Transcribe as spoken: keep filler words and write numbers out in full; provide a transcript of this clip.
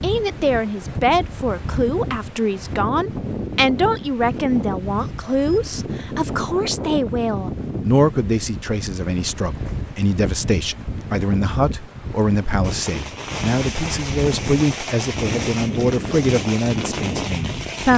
Ain't it there in his bed for a clue after he's gone? And don't you reckon they'll want clues? Of course they will. Nor could they see traces of any struggle, any devastation, either in the hut or in the palisade. Now the pieces were as brilliant as if they had been on board a frigate of the United States Navy.